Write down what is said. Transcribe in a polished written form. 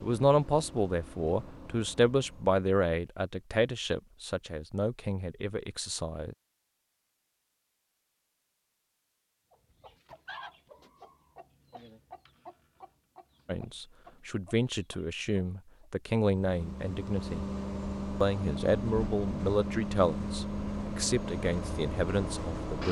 It was not impossible, therefore, to establish by their aid a dictatorship such as no king had ever exercised. Should venture to assume the kingly name and dignity, displaying his admirable military talents, except against the inhabitants of the